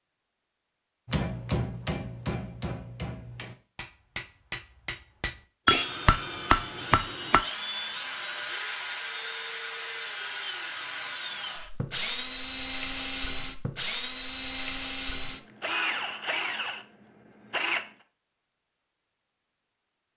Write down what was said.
(no speech)